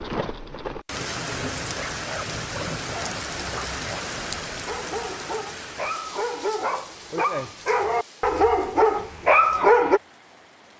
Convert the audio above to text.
Okay.